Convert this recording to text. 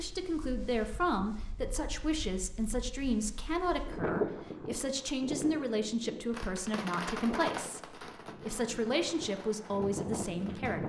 to conclude therefrom that such wishes and such dreams cannot occur if such changes in their relationship to a person have not taken place, if such relationship was always of the same character.